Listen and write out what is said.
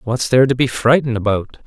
What's there to be frightened about?